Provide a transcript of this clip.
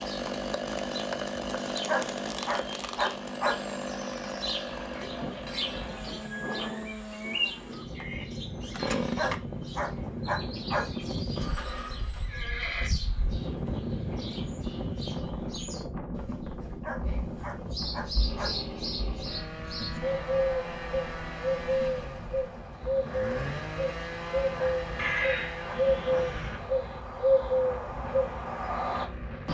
(no speech)